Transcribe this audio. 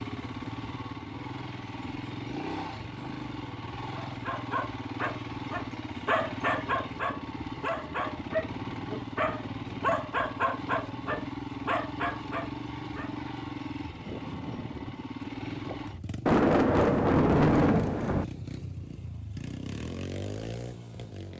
(no speech)